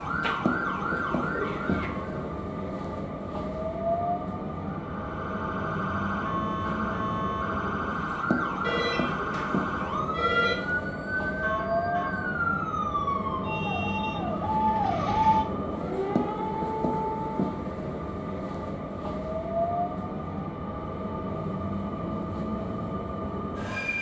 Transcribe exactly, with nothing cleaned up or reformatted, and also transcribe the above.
(no speech)